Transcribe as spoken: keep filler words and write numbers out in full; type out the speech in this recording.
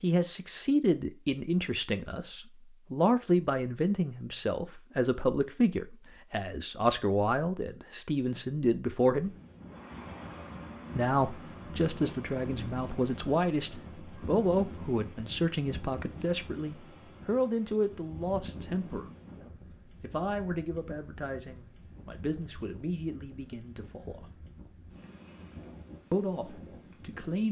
He has succeeded in interesting us largely by inventing himself as a public figure, as Oscar Wilde and Stevenson did before him. Now, just as the dragon's mouth was its widest, Bobo, who had been searching his pockets desperately, hurled into it the lost temper. If I were to give up advertising, my business would immediately begin to fall off. Rode off to claim